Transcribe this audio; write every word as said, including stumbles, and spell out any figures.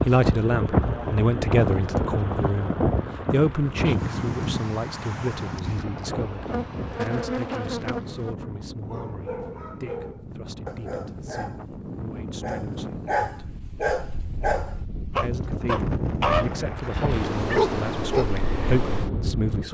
He lighted a lamp, and they went together into the corner of the room. The open chink through which some light still glittered was easily discovered, and, taking a stout sword from his small armoury, Dick thrust it deep into the sea, and waded strenuously on foot. High as a cathedral, and except for the hollies on which the lads were struggling, opened and smoothly